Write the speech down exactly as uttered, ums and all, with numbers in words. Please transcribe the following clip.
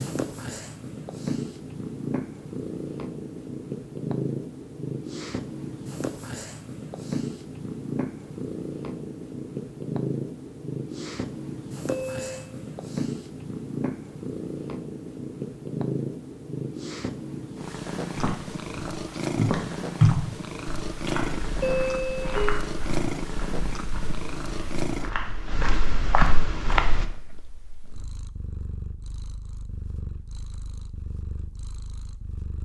(no speech)